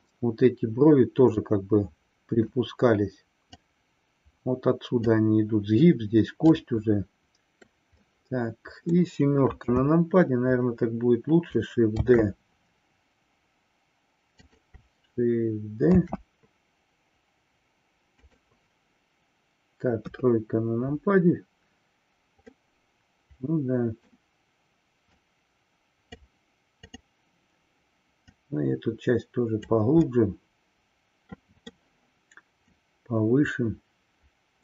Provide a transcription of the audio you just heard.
вот эти брови тоже как бы припускались. Вот отсюда они идут. Сгиб, здесь кость уже. Так, и семерка на нампаде. Наверное, так будет лучше. Shift D. Shift D. Так, тройка на нампаде. Ну да. Ну и эту часть тоже поглубже. Повыше.